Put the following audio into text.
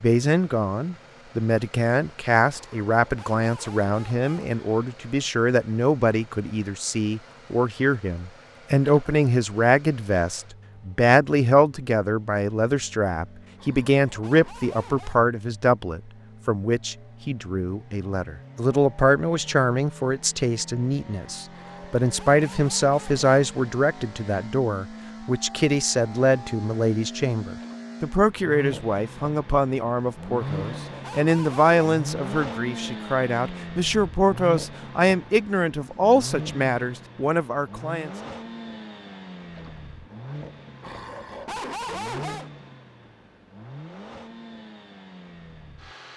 Bazin gone, the mendicant cast a rapid glance around him in order to be sure that nobody could either see or hear him, and opening his ragged vest, badly held together by a leather strap, he began to rip the upper part of his doublet, from which he drew a letter. The little apartment was charming for its taste and neatness, but in spite of himself his eyes were directed to that door, which Kitty said led to Milady's chamber. The procurator's wife hung upon the arm of Porthos, and in the violence of her grief she cried out, "Monsieur Porthos, I am ignorant of all such matters. One of our clients..."